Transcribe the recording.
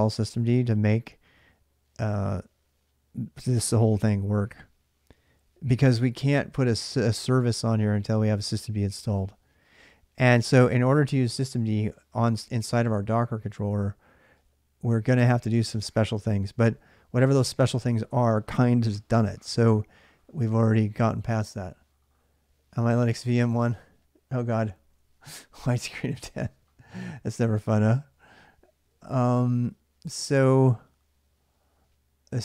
system D to make this whole thing work, because we can't put a service on here until we have a systemd installed. And so in order to use systemd inside of our Docker controller, we're going to have to do some special things, but whatever those special things are, Kind has done it. So we've already gotten past that. On my Linux VM one, oh God, white screen of 10. That's never fun, huh? So